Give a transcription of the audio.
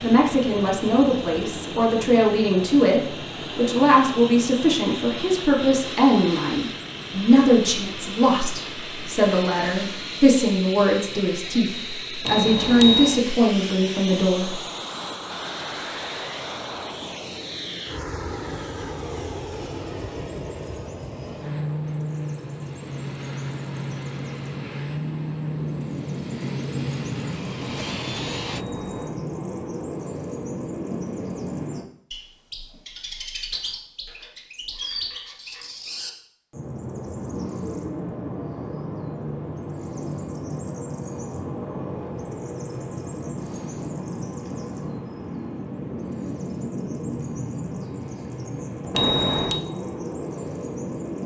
The Mexican must know the place, or the trail leading to it, which last will be sufficient for his purpose and mine." "Another chance lost," said the latter, hissing the words through his teeth, as he turned disappointedly from the door.